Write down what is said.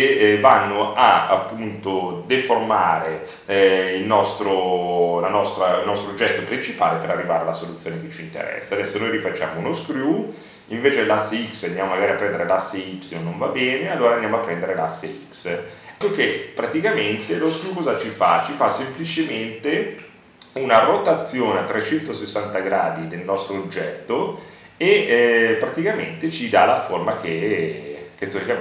che vanno a appunto deformare il nostro oggetto principale per arrivare alla soluzione che ci interessa. Adesso noi rifacciamo uno screw, invece dell'asse X andiamo magari a prendere l'asse Y, non va bene, allora andiamo a prendere l'asse X. Ecco che praticamente lo screw cosa ci fa? Ci fa semplicemente una rotazione a 360 gradi del nostro oggetto e praticamente ci dà la forma che teoricamente